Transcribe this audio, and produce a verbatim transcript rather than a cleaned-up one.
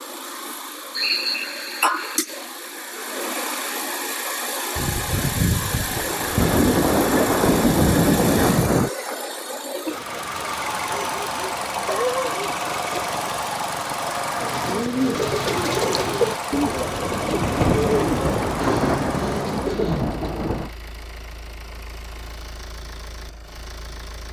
(no speech)